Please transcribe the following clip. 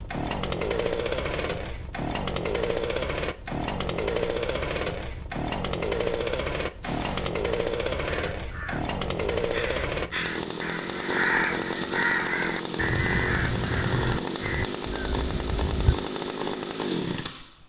(no speech)